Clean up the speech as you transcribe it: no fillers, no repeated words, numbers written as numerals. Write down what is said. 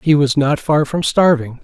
He was not far from starving,